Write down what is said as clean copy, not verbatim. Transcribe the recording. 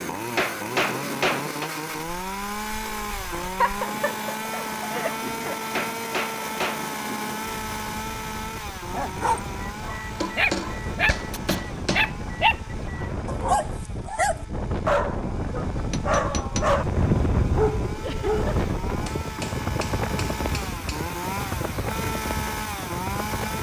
(no speech)